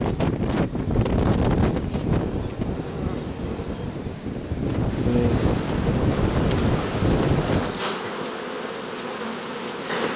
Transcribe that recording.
Mm,